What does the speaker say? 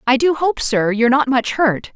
I do hope, sir, you're not much hurt.